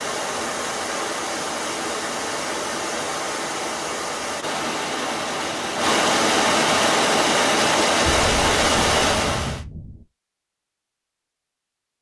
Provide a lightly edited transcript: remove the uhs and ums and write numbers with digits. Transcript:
(no speech)